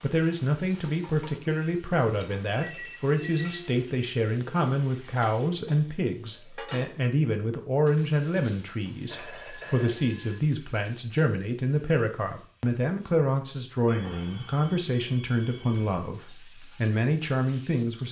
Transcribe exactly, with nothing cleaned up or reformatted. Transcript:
But there is nothing to be particularly proud of in that, for it is a state they share in common with cows and pigs, and even with orange and lemon trees, for the seeds of these plants germinate in the pericarp. In Madame Clairence's drawing-room, the conversation turned upon love, and many charming things were